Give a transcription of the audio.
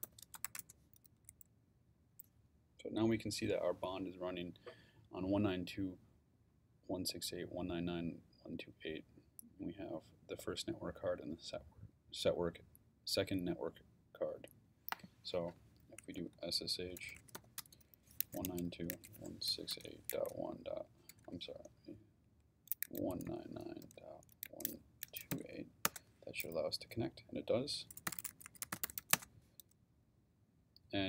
So now we can see that our bond is running on 192.168.199.128. We have the first network card and the second network card. So if we do SSH 192.168.199.128, that should allow us to connect, and it does.